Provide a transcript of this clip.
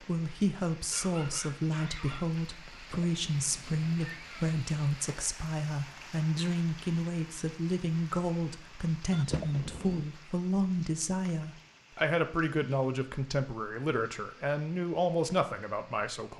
will he help souls of light behold fruition spring, where doubts expire, and drink in wakes of living gold contentment full for long desire. I had a pretty good knowledge of contemporary literature, and knew almost nothing about my so-called